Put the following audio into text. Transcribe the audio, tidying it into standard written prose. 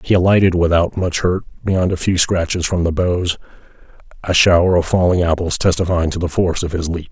He alighted without much hurt, beyond a few scratches from the bows, a shower of falling apples testifying to the force of his leap.